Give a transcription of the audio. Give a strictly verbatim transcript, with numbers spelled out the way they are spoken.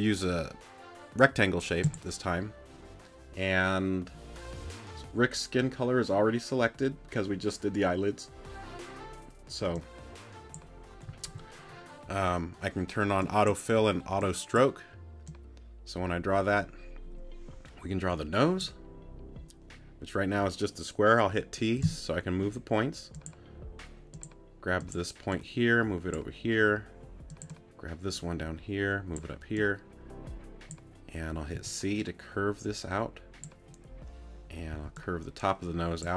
use a rectangle shape this time. And Rick's skin color is already selected because we just did the eyelids. So um, I can turn on autofill and auto stroke. So when I draw that, we can draw the nose, which right now is just a square. I'll hit T so I can move the points. Grab this point here, move it over here. Grab this one down here, move it up here. And I'll hit C to curve this out. And I'll curve the top of the nose out.